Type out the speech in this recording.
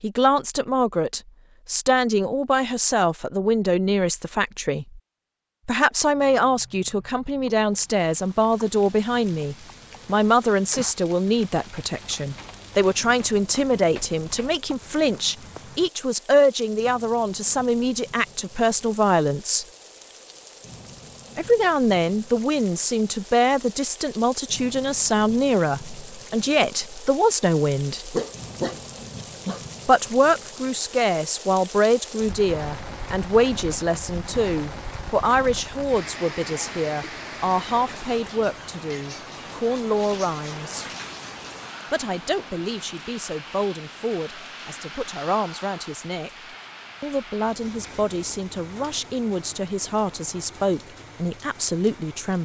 He glanced at Margaret, standing all by herself at the window nearest the factory. "Perhaps I may ask you to accompany me downstairs and bar the door behind me. My mother and sister will need that protection." They were trying to intimidate him, to make him flinch. Each was urging the other on to some immediate act of personal violence. Every now and then the wind seemed to bear the distant multitudinous sound nearer, and yet there was no wind. But work grew scarce while bread grew dear, and wages lessened too, for Irish hordes were bidders here, our half-paid work to do. Corn Law rhymes. "But I don't believe she'd be so bold and forward as to put her arms round his neck." All the blood in his body seemed to rush inwards to his heart as he spoke, and he absolutely trembled.